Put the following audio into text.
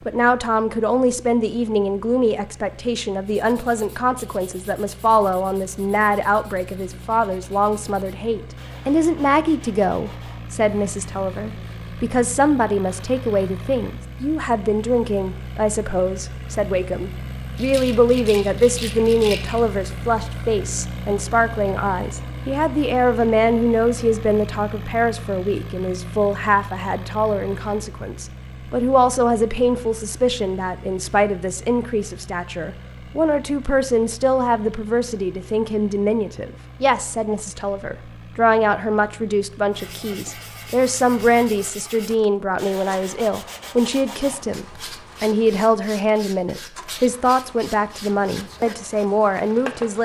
But now Tom could only spend the evening in gloomy expectation of the unpleasant consequences that must follow on this mad outbreak of his father's long-smothered hate. "And isn't Maggie to go?" said Mrs. Tulliver. "Because somebody must take away the things." "You have been drinking, I suppose," said Wakem, really believing that this was the meaning of Tulliver's flushed face and sparkling eyes. He had the air of a man who knows he has been the talk of Paris for a week and is full half a head taller in consequence, but who also has a painful suspicion that, in spite of this increase of stature, one or two persons still have the perversity to think him diminutive. "Yes," said Mrs. Tulliver, drawing out her much-reduced bunch of keys. "There's some brandy Sister Dean brought me when I was ill, when she had kissed him." And he had held her hand a minute. His thoughts went back to the money, tried to say more, and moved his lips